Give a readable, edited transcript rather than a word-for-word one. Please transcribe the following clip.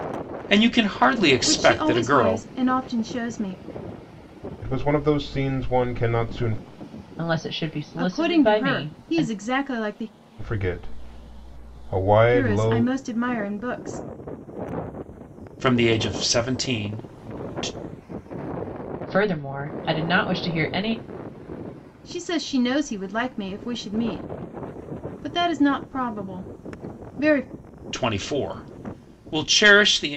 And you can hardly expect that a girl... and often shows me. It was one of those scenes one cannot soon... Unless it should be solicited by me. He is exactly like the... Forget. A wide, low... I most admire in books. From the age of 17... Furthermore, I did not wish to hear any... She says she knows he would like me if we should meet. But that is not probable. Very... 24. Will cherish the...